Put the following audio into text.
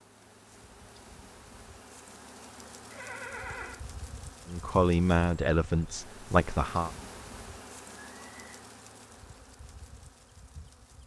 Collie mad elephants like the heart.